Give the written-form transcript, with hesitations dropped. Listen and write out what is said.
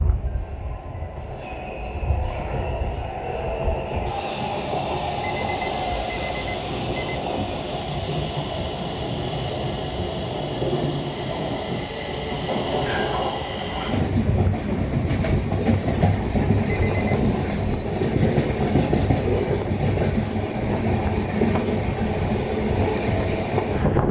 (no speech)